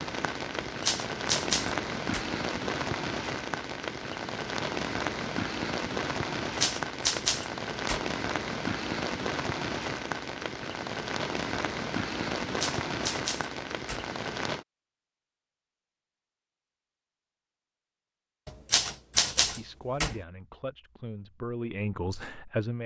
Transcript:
He squatted down and clutched Clune's burly ankles as a man